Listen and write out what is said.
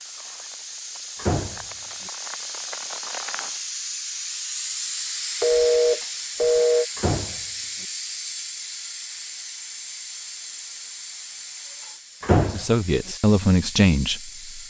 Soviet telephone exchange.